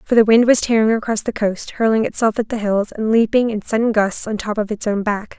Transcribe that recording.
for the wind was tearing across the coast, hurling itself at the hills and leaping in sudden gusts on top of its own back.